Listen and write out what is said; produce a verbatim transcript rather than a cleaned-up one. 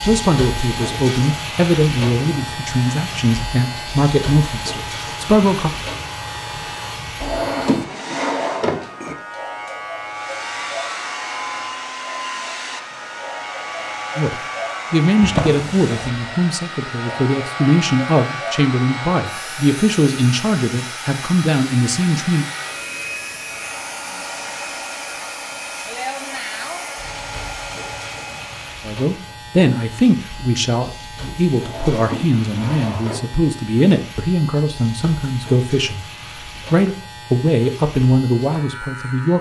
Most bundle tables open evidently related to transactions and market movements. Sparrow co- oh. They've managed to get an order from the Home Secretary for the excavation of Chamberlain's body. The officials in charge of it have come down in the same train. Hello? Then I think we shall be able to put our hands on the man who is supposed to be in it. He and Carlstone sometimes go fishing. Right away up in one of the wildest parts of New York.